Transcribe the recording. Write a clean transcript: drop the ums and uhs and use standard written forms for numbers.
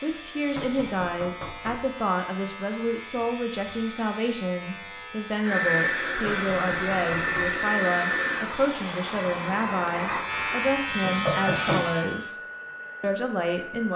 With tears in his eyes at the thought of this resolute soul rejecting salvation, the venerable Pedro Andres de Esquila, approaching the shuddering rabbi, addressed him as follows. There's a light in